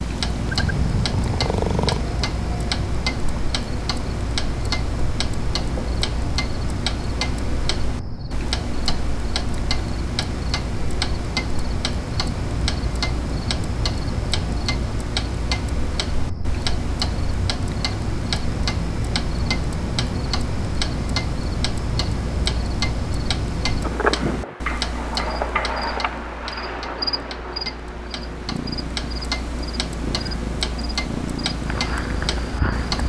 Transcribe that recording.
(no speech)